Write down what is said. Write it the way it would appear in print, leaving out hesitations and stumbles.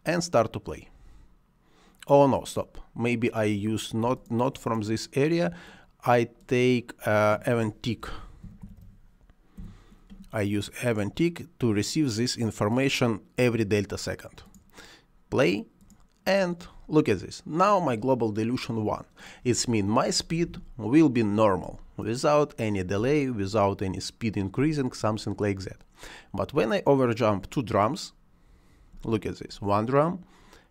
and start to play. Oh no, stop. Maybe I use not from this area. I take event tick. I use event tick to receive this information every delta second. Play, and look at this. Now my global dilution 1. It means my speed will be normal, without any delay, without any speed increasing, something like that. But when I overjump 2 drums, look at this, 1 drum